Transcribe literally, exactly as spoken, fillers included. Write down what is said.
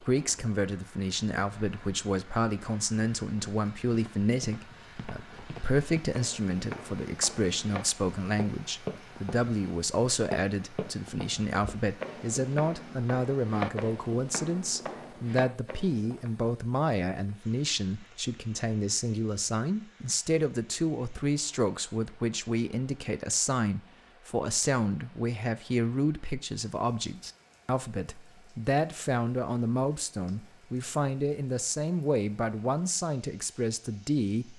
Greeks converted the Phoenician alphabet, which was partly consonantal, into one purely phonetic, a perfect instrument for the expression of spoken language. The W was also added to the Phoenician alphabet. Is it not another remarkable coincidence that the P in both Maya and Phoenician should contain this singular sign, instead of the two or three strokes with which we indicate a sign for a sound? We have here rude pictures of objects. Alphabet that found on the Mobstone, we find it in the same way, but one sign to express the D